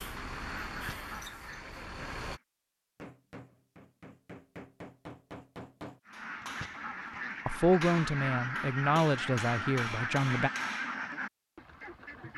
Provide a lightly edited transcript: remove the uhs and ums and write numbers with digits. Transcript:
A full-grown man, acknowledged as I hear by John the Baptist.